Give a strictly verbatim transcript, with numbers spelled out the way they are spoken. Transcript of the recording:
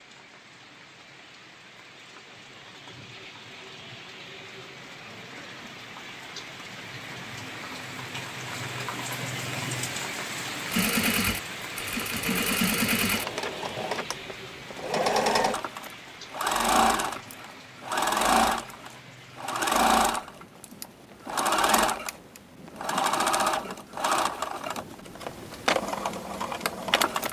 (no speech)